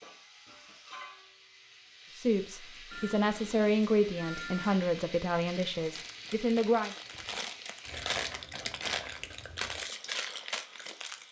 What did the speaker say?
soups is a necessary ingredient in hundreds of Italian dishes. It's in the grind.